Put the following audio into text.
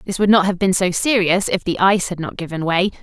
This would not have been so serious if the ice had not given way,